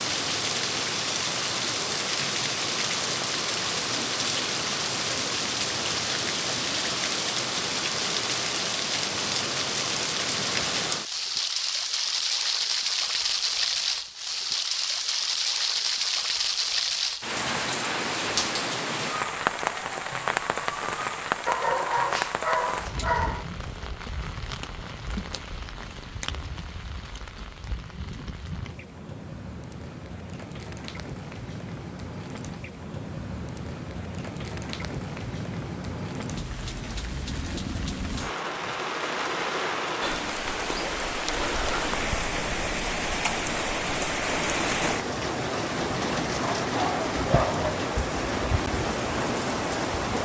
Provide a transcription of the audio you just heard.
(no speech)